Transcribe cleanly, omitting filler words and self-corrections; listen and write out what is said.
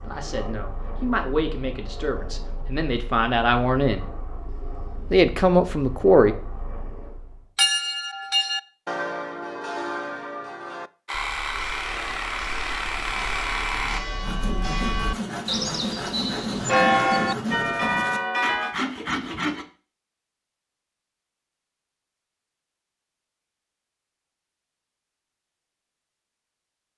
I said no. He might wake and make a disturbance, and then they'd find out I weren't in. They had come up from the quarry.